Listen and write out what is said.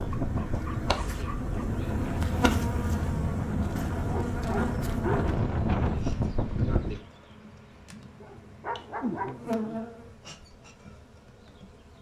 (no speech)